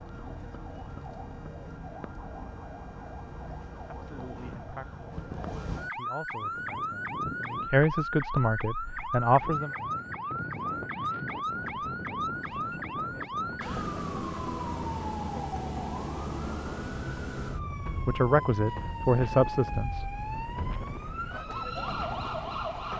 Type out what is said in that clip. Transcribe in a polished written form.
He also expects them, and he carries his goods to market and offers them. Which are requisite for his subsistence.